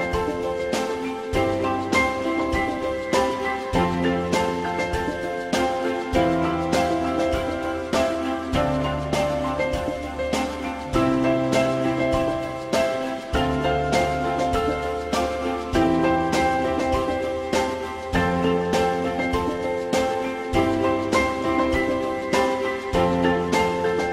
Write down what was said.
(no speech)